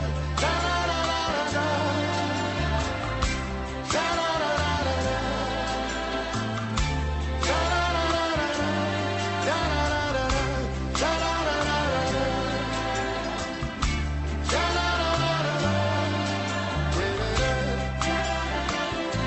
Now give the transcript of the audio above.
(no speech)